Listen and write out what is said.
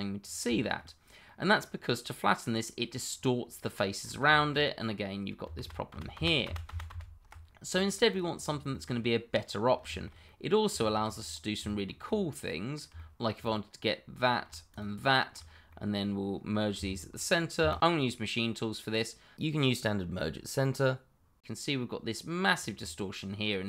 me to see that. And that's because to flatten this, it distorts the faces around it, and again, you've got this problem here. So instead, we want something that's going to be a better option. It also allows us to do some really cool things, like if I wanted to get that, and then we'll merge these at the center. I'm going to use machine tools for this. You can use standard merge at center. You can see we've got this massive distortion here,